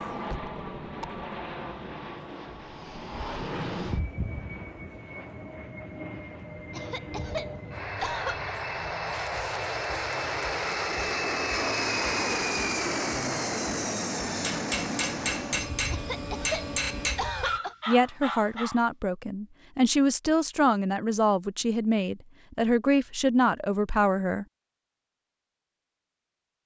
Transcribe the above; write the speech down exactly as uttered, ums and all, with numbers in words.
Yet her heart was not broken, and she was still strong in that resolve which she had made, that her grief should not overpower her.